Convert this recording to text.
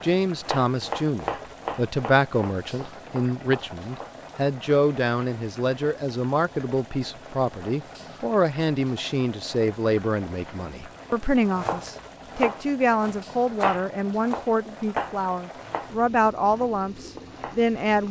James Thomas, Jr., a tobacco merchant in Richmond, had Joe down in his ledger as a marketable piece of property, or a handy machine to save labor and make money. For printing office, take 2 gallons of cold water and 1 quart wheat flour. Rub out all the lumps, then add